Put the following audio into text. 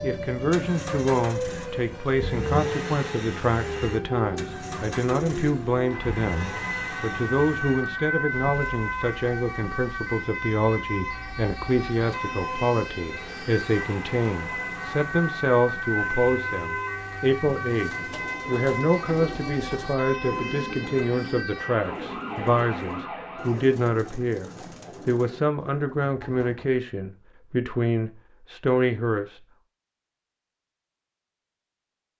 If conversions to Rome take place in consequence of the tracts for the times, I do not impute blame to them, but to those who, instead of acknowledging such Anglican principles of theology and ecclesiastical polity as they contain, set themselves to oppose them. April 8. You have no cause to be surprised at the discontinuance of the tracts. Varzas, who did not appear. There was some underground communication between Stonyhurst